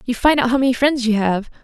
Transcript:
You find out how many friends you have.